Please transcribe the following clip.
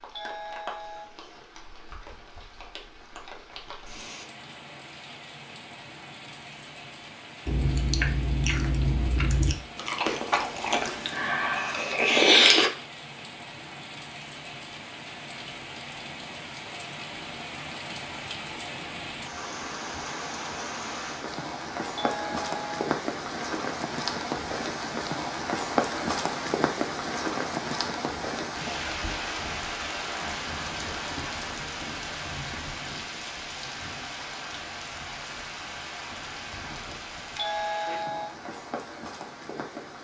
(no speech)